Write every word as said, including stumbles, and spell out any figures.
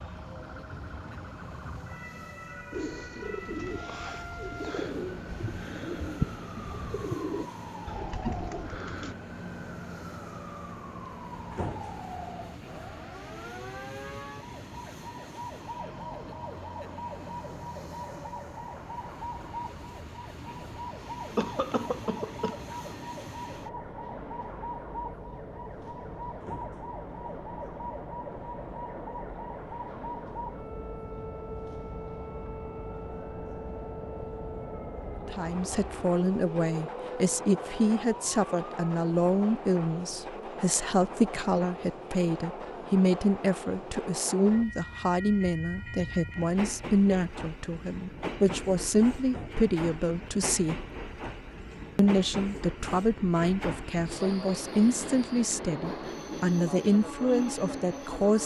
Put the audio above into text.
Times had fallen away, as if he had suffered a long illness. His healthy color had faded. He made an effort to assume the hearty manner that had once been natural to him, which was simply pitiable to see. In addition, the troubled mind of Catherine was instantly steadied. Under the influence of that coarse